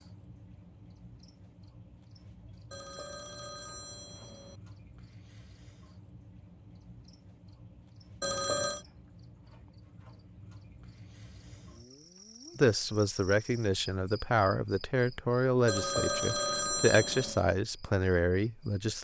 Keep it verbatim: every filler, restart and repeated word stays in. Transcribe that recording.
This was the recognition of the power of the territorial legislature to exercise plenary legislation.